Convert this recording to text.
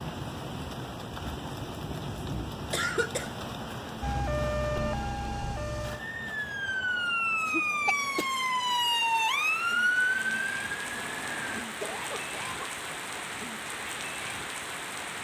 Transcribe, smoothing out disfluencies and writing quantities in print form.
(no speech)